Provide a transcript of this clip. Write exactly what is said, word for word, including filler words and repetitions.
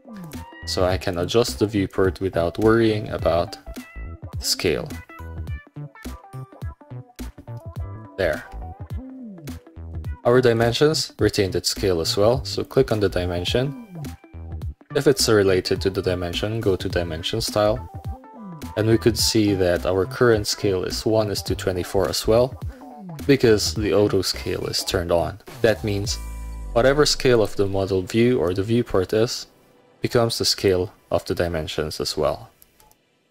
so I can adjust the viewport without worrying about scale. There. Our dimensions retained its scale as well, so click on the dimension. If it's related to the dimension, go to dimension style. And we could see that our current scale is one is to twenty-four as well, because the auto scale is turned on. That means whatever scale of the model view or the viewport is, becomes the scale of the dimensions as well.